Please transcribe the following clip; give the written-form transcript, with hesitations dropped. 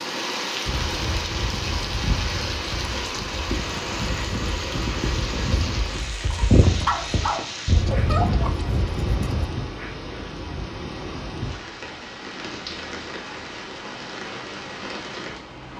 (no speech)